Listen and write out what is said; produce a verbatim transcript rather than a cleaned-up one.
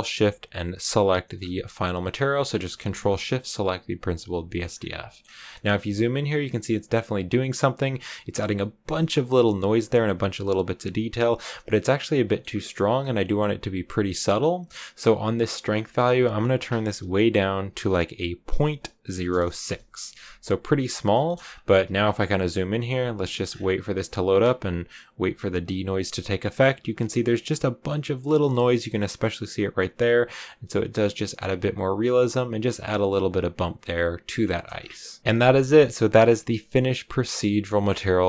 Shift and select the final material. So just Control Shift, select the principled B S D F. Now, if you zoom in here, you can see it's definitely doing something. It's adding a bunch of little noise there and a bunch of little bits of detail, but it's actually a bit too strong, and I do want it to be pretty subtle. So on this strength value, I'm going to turn this way down to like a zero point zero six. So pretty small, but now if I kind of zoom in here, let's just wait for this to load up and wait for the denoise to take effect. You can see there's just a bunch of little noise. You can especially see it right there. And so it does just add a bit more realism and just add a little bit of bump there to that ice. And that is it. So that is the finished procedural material